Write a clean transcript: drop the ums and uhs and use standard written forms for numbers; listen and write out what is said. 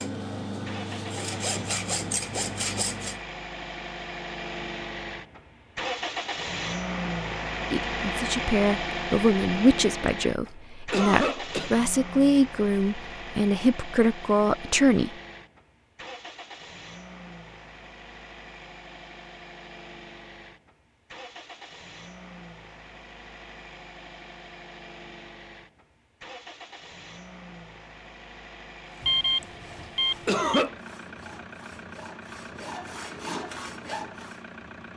Such a pair of women, witches by Jove, and that rascally groom and a hypocritical attorney.